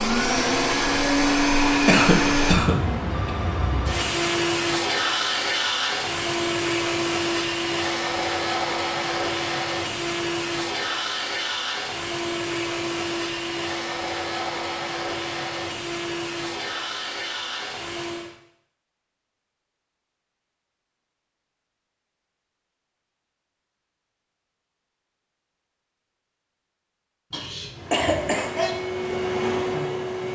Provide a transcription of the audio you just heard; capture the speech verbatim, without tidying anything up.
(no speech)